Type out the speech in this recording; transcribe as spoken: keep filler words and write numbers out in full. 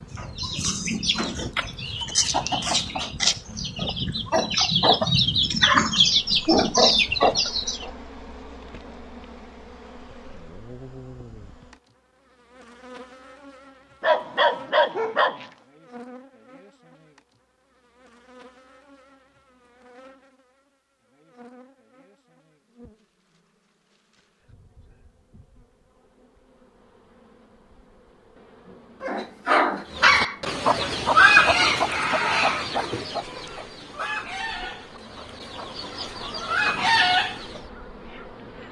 (no speech)